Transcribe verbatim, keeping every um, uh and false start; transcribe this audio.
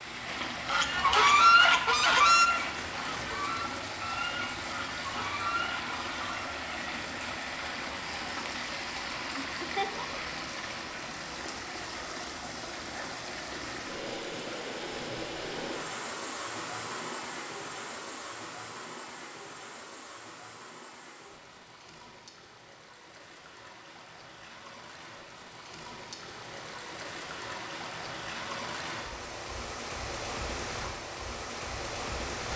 (no speech)